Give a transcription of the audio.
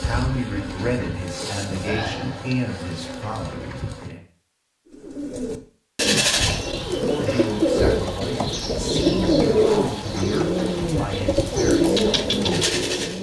How he regretted his abnegation and his folly.